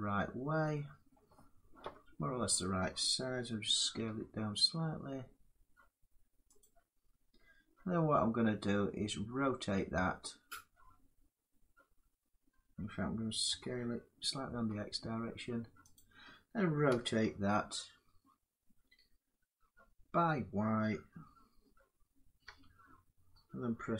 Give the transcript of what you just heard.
right way, more or less the right size. I'll just scale it down slightly. And then what I'm going to do is rotate that. In fact, I'm going to scale it slightly on the X direction and rotate that by Y, and then press